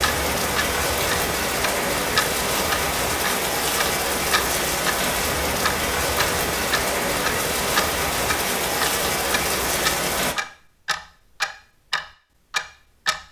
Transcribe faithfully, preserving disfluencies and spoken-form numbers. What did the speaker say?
(no speech)